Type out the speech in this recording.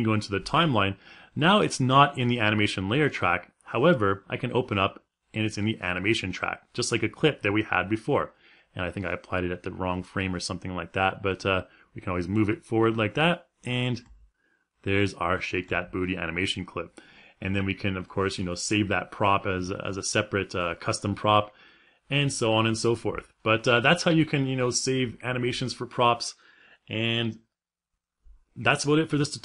go into the timeline. Now it's not in the animation layer track. However, I can open up and it's in the animation track, just like a clip that we had before. And I think I applied it at the wrong frame or something like that, but we can always move it forward like that, and there's our Shake That Booty animation clip. And then we can, of course, save that prop as a separate custom prop, and so on and so forth. But that's how you can, save animations for props, and that's about it for this tutorial.